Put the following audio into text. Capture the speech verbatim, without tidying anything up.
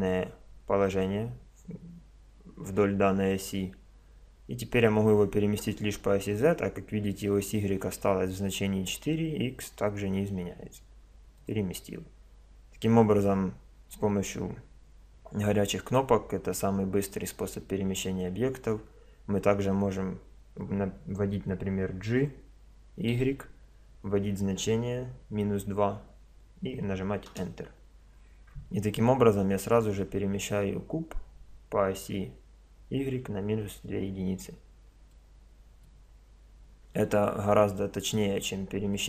положение вдоль данной оси. И теперь я могу его переместить лишь по оси Z, а как видите, ось Y осталась в значении четыре, X также не изменяется. Переместил. Таким образом, с помощью горячих кнопок, это самый быстрый способ перемещения объектов, мы также можем вводить, например, G, Y, вводить значение минус два и нажимать Enter. И таким образом я сразу же перемещаю куб по оси Y на минус две единицы. Это гораздо точнее, чем перемещение